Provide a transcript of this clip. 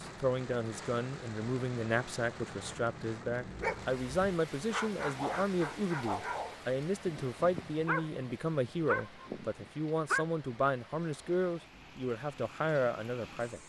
throwing down his gun and removing the knapsack which was strapped to his back. I resigned my position as the army of Urdu. I enlisted to fight the enemy and become a hero, but if you want someone to bind harmless girls, you will have to hire another private.